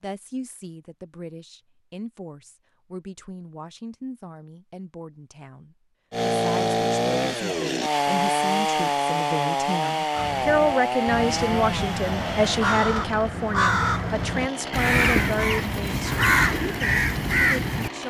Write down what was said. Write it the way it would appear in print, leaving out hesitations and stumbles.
Thus you see that the British, in force, were between Washington's army and Bordentown. Besides which there was and he seen troops in the very town. Carol recognized in Washington, as she had in California, a transplanted and buried face.